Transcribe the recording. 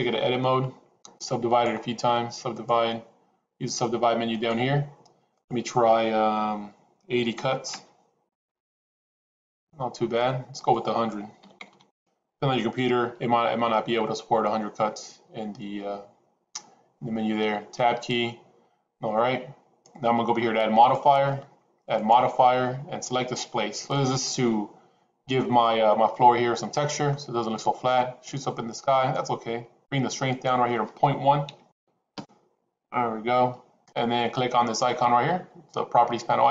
go to edit mode, subdivide it a few times, subdivide, use the subdivide menu down here. Let me try 80 cuts. Not too bad. Let's go with 100. Depending on your computer, it might not be able to support 100 cuts in the menu there. Tab key. All right. Now I'm gonna go over here to add modifier, and select displace. So this is to give my my floor here some texture, so it doesn't look so flat. Shoots up in the sky. That's okay. Bring the strength down right here to 0.1. There we go. And then click on this icon right here, the properties panel